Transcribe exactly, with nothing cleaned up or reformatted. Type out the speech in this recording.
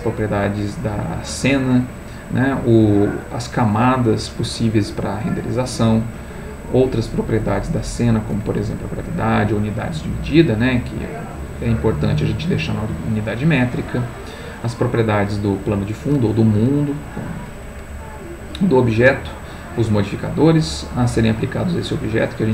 propriedades da cena, né, o, as camadas possíveis para renderização, outras propriedades da cena, como por exemplo a gravidade, ou unidades de medida, né, que é importante a gente deixar na unidade métrica, as propriedades do plano de fundo ou do mundo, do objeto, os modificadores a serem aplicados a esse objeto, que a gente